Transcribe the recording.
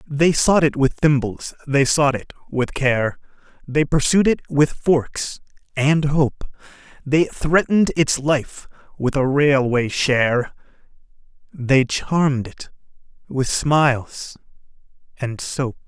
They sought it with thimbles, they sought it with care. They pursued it with forks and hope. They threatened its life with a railway share. They charmed it with smiles and soap.